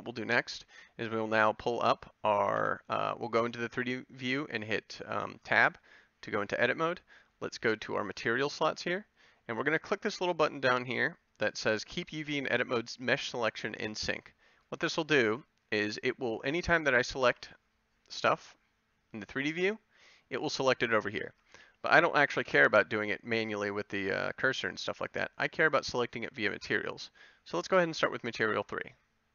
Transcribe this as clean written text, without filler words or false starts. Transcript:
we'll do next is we'll now pull up our, we'll go into the 3D view and hit tab to go into edit mode. Let's go to our material slots here, and we're going to click this little button down here that says keep UV and edit mode's mesh selection in sync. What this will do is it will, anytime that I select stuff in the 3D view, it will select it over here. But I don't actually care about doing it manually with the cursor and stuff like that. I care about selecting it via materials. So let's go ahead and start with material 3.